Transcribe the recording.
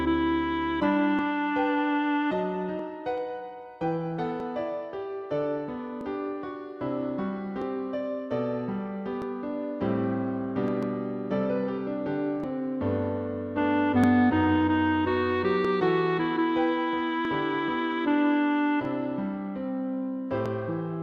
(no speech)